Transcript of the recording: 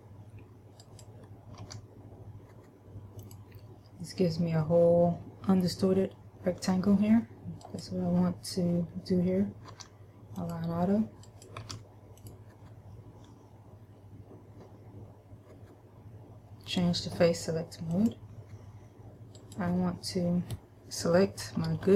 This gives me a whole undistorted rectangle here. That's what I want to do here. Align auto. Change the face select mode. I want to select my good